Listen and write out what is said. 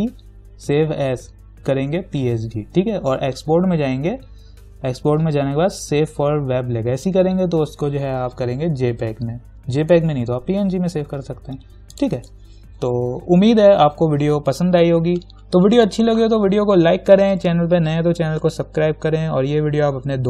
Save as करेंगे PSD, ठीक है, और एक्सपोर्ट में जाएंगे। एक्सपोर्ट में जाने के बाद सेव फॉर वेब लेगेसी करेंगे तो उसको जो है आप करेंगे JPEG में, JPEG में नहीं तो आप PNG में सेव कर सकते हैं, ठीक है। तो उम्मीद है आपको वीडियो पसंद आई होगी। तो वीडियो अच्छी लगी हो तो वीडियो को लाइक करें, चैनल पे नए हैं तो चैनल को सब्सक्राइब करें और ये वीडियो आप अपने